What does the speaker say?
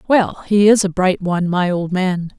"Well, he is a bright one, my old man.